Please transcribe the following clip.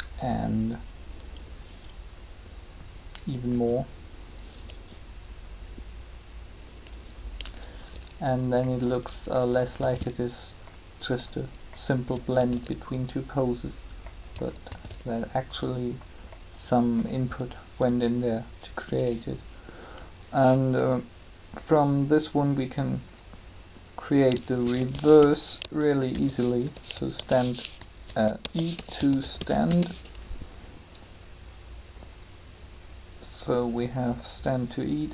and even more. And then it looks less like it is just a simple blend between two poses, but that actually some input went in there to create it. And from this one we can create the reverse really easily. So stand E2 stand. So we have stand to E